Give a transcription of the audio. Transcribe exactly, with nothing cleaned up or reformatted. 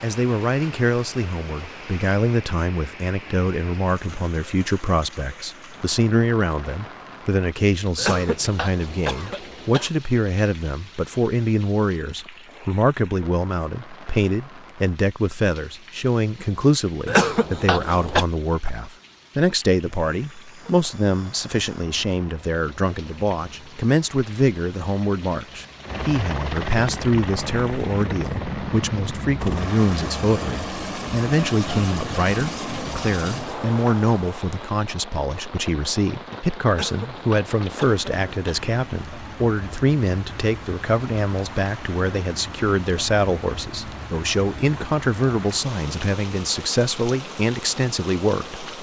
As they were riding carelessly homeward, beguiling the time with anecdote and remark upon their future prospects, the scenery around them, with an occasional sight at some kind of game, what should appear ahead of them but four Indian warriors, remarkably well mounted, painted, and decked with feathers, showing conclusively that they were out upon the warpath. The next day the party, most of them sufficiently ashamed of their drunken debauch, commenced with vigor the homeward march. He, however, passed through this terrible ordeal, which most frequently ruins its votary, and eventually came out brighter, clearer, and more noble for the conscience polish which he received. Kit Carson, who had from the first acted as captain, ordered three men to take the recovered animals back to where they had secured their saddle horses, though show incontrovertible signs of having been successfully and extensively worked.